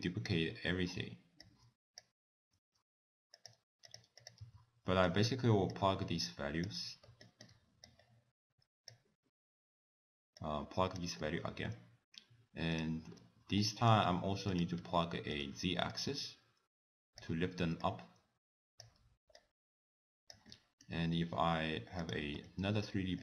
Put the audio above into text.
duplicate everything. But I basically will plug these values. Plug this value again, and this time I'm also need to plug a z-axis to lift them up. And if I have another 3D